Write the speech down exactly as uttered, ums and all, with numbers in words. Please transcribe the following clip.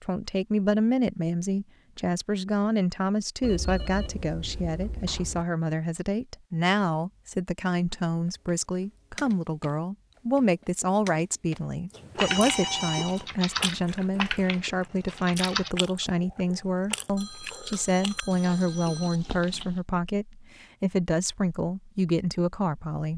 'Twon't take me but a minute, Mamsie. Jasper's gone, and Thomas too, so I've got to go," she added, as she saw her mother hesitate. "Now," said the kind tones briskly, "come, little girl. We'll make this all right speedily." "What was it, child?" asked the gentleman, peering sharply to find out what the little shiny things were. "Oh," she said, pulling out her well-worn purse from her pocket, "if it does sprinkle, you get into a car, Polly."